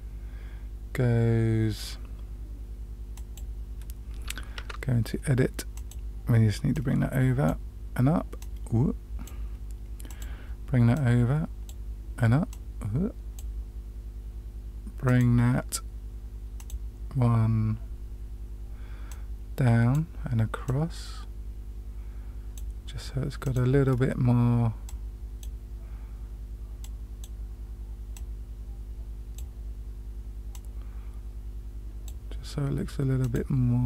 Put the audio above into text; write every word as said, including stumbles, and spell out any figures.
goes, go into edit. We just need to bring that over and up. Whoop. Bring that over and up. Whoop. Bring that one down and across, just so it's got a little bit more just so it looks a little bit more